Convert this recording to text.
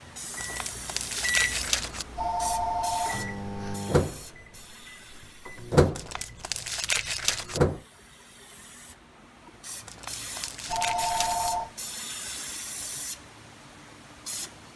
(no speech)